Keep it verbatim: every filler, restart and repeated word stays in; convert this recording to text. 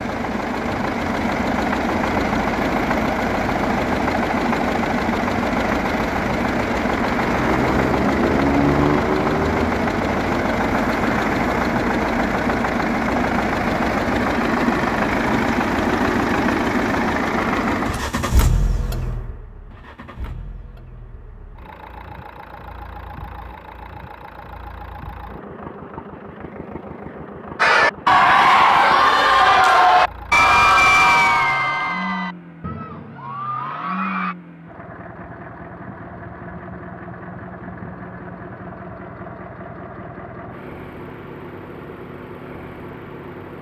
(no speech)